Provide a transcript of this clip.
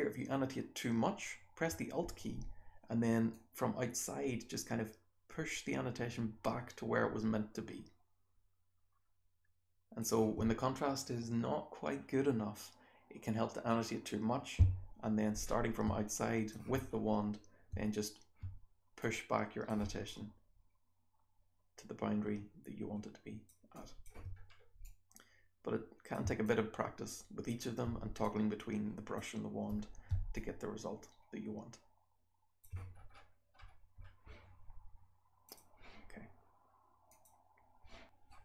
If you annotate too much, press the Alt key and then from outside just kind of push the annotation back to where it was meant to be. And so when the contrast is not quite good enough, it can help to annotate too much, and then starting from outside with the wand, then just push back your annotation to the boundary that you want it to be at. But it can take a bit of practice with each of them and toggling between the brush and the wand to get the result that you want.